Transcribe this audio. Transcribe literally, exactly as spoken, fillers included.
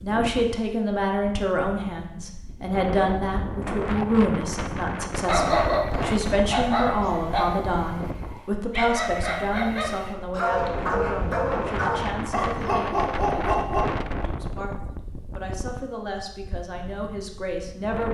Now she had taken the matter into her own hands, and had done that which would be ruinous if not successful. She was venturing her all upon the Don, with the prospects of drowning herself on the way out to Patagonia, should the chances of the game be pardoned. But I suffer the less because I know his grace never